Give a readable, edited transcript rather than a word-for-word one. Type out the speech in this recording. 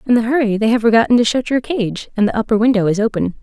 In the hurry, they have forgotten to shut your cage, and the upper window is open.